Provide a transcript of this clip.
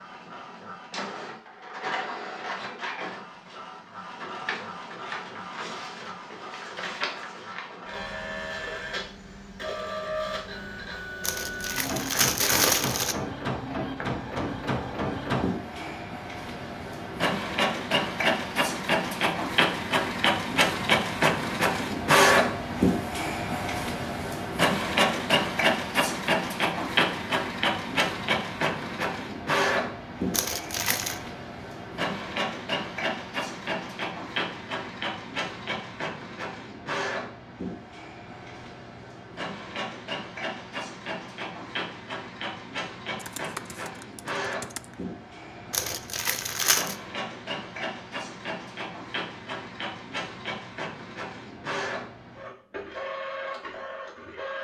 (no speech)